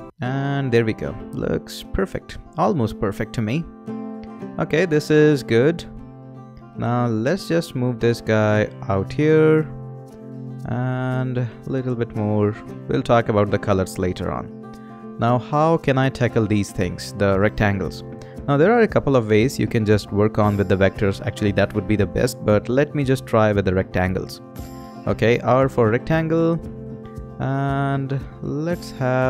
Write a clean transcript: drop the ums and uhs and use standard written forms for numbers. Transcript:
And there we go. Looks perfect. Almost perfect to me. Okay, this is good. Now let's just move this guy out here. And a little bit more. We'll talk about the colors later on. Now how can I tackle these things, the rectangles? Now there are a couple of ways you can just work on with the vectors. Actually that would be the best, but let me just try with the rectangles. Okay, R for rectangle, and let's have